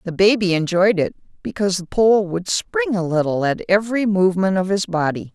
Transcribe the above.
The baby enjoyed it because the pole would spring a little at every movement of his body.